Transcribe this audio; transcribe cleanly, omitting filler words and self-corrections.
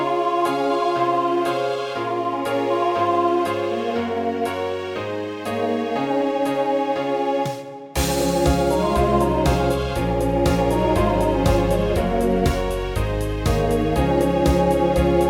(no speech)